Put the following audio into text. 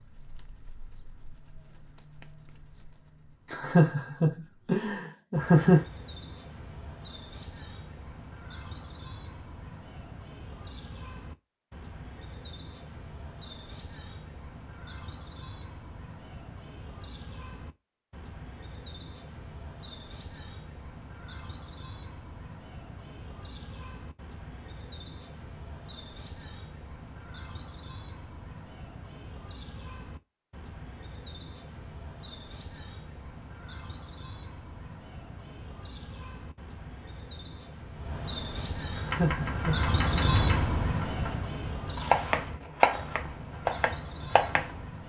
(no speech)